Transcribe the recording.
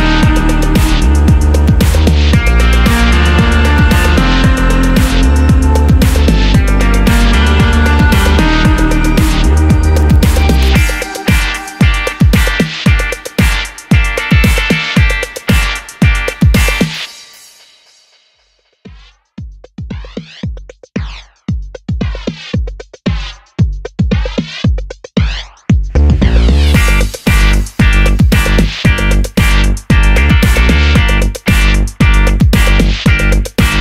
(no speech)